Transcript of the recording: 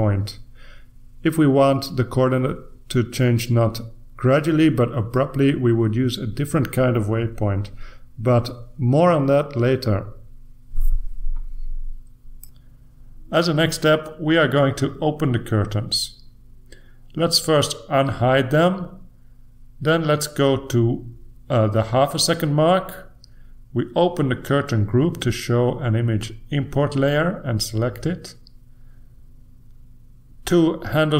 point. If we want the coordinate to change not gradually but abruptly, we would use a different kind of waypoint. But more on that later. As a next step, we are going to open the curtains. Let's first unhide them. Then let's go to the ½ second mark. We open the curtain group to show an image import layer and select it. To handle